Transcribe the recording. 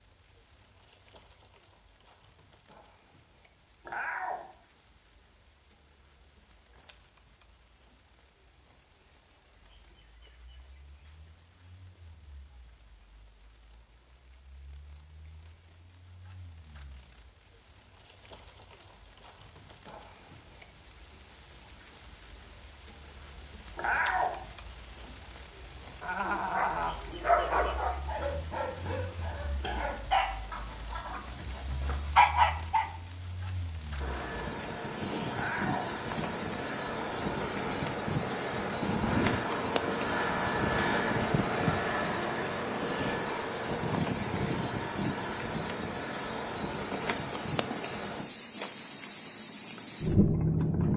(no speech)